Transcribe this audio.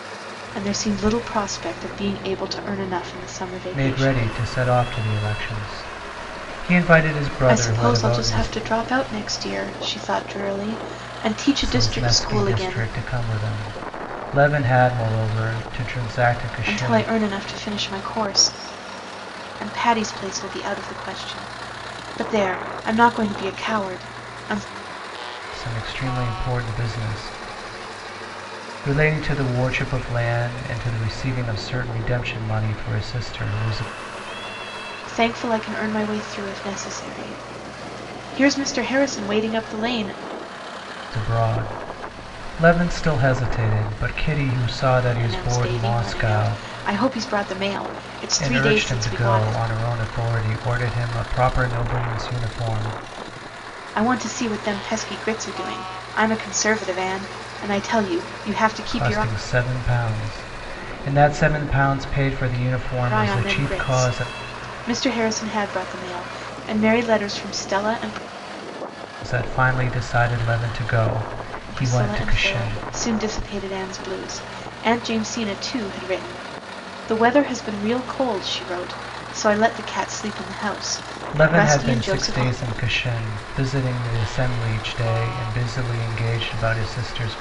and there seemed little prospect of being able to earn enough in the summer vacation. Made ready to set off to the elections. He invited his brother. I suppose I'll just have to drop out next year, she thought drearily, and teach a district school again. To come with him. Levin had, moreover, to transact a cachet until I earn enough to finish my course, and Patty's place will be out of the question. But there, I'm not going to be a coward. Some extremely important business relating to the wardship of land and to the receiving of certain redemption money for his sister, who was thankful I can earn my way through if necessary. Here's Mr. Harrison waiting up the lane. Abroad. Levin still hesitated, but Kitty, who saw that he was bored in Moscow, I hope he's brought the mail. It's 3 days since we got it. And urged him to go on her own authority, ordered him a proper nobleman's uniform. I want to see what them pesky Grits are doing. I'm a conservative, Anne, and I tell you, you have to keep your... Costing £7. And that £7 paid for the uniform was the chief cause of... Mr. Harrison had brought the mail, and married letters from Stella and... That finally decided Levin to go. He went to Kashin. Soon dissipated Anne's blues. Aunt Jamesina, too, had written. The weather has been real cold, she wrote, so I let the cat sleep in the house. Levin had been 6 days in Kashin, visiting the assembly each day and busily engaged about his sister's